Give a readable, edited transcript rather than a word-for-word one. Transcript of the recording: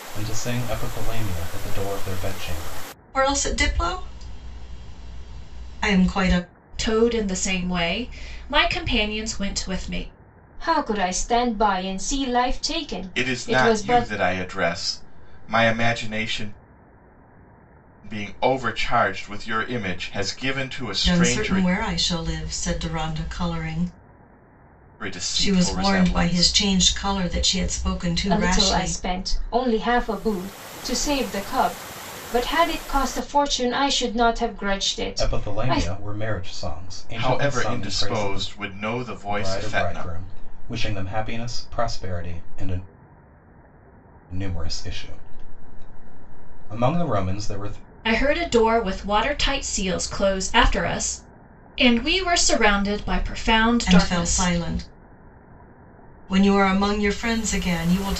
and to sing epithalamia at the door of their bedchamber. Or else at Diplo? I am quite a toad in the same way. My companions went with me. How could I stand by and see life taken? It is not you that I address. My imagination, being overcharged with your image, has given to a stranger... Uncertain where I shall live, said Deronda, coloring. She was warned by his changed color that she had spoken too rashly. A little I spent, only half a boon, to save the cub. But had it cost a fortune, I should not have grudged it. Epithalamia were marriage songs. However indisposed would know the voice of Fetna, wishing them happiness, prosperity, and a numerous issue. Among the Romans there were... I heard a door with watertight seals close after us, and we were surrounded by profound darkness. And fell silent. When you are among your friends again, you will